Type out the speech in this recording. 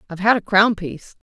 I've had a crown piece.